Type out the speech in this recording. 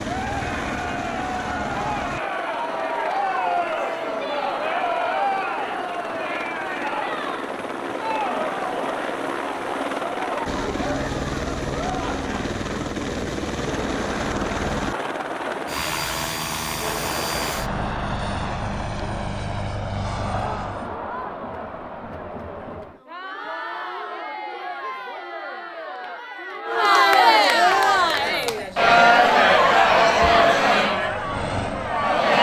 (no speech)